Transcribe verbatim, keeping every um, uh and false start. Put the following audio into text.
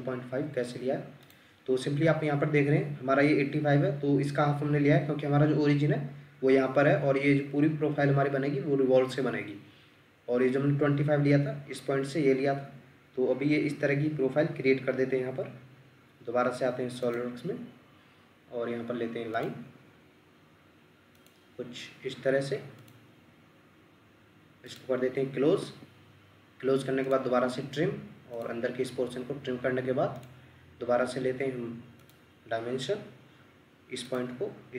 Point five कैसे लिया है, तो सिंपली आप यहाँ पर देख रहे हैं हमारा ये एट्टी फाइव है, तो इसका हाफ हमने लिया है क्योंकि हमारा जो ओरिजिन है वो यहाँ पर है और ये जो पूरी प्रोफाइल हमारी बनेगी वो रिवॉल्व से बनेगी। और ये जो हमने ट्वेंटी फाइव लिया था इस पॉइंट से ये लिया था, तो अभी ये इस तरह की प्रोफाइल क्रिएट कर देते हैं। यहाँ पर दोबारा से आते हैं सॉलिडवर्क्स में और यहाँ पर लेते हैं लाइन कुछ इस तरह से, इसको कर देते हैं क्लोज। क्लोज करने के बाद दोबारा से ट्रिम और अंदर के इस पोर्शन को ट्रिम करने के बाद दोबारा से लेते हैं हम डायमेंशन, इस पॉइंट को